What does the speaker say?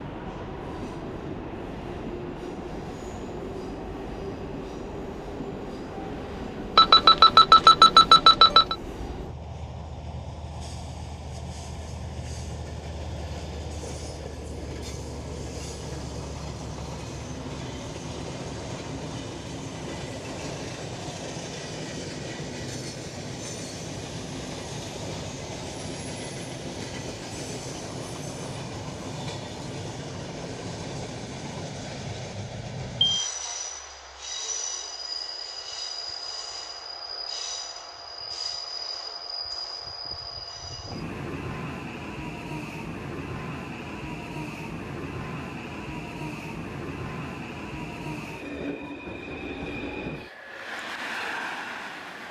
(no speech)